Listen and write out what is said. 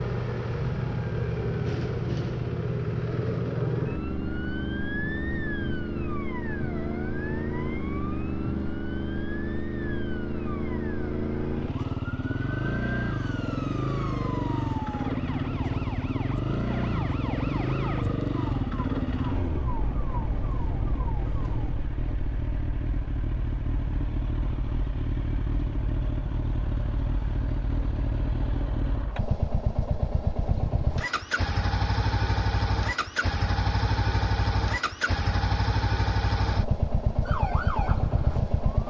(no speech)